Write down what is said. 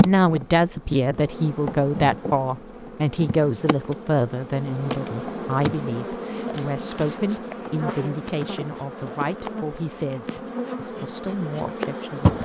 Now it does appear that he will go that far, and he goes a little further than anybody, I believe, who has spoken in vindication of the right, for he says, there's still more objections.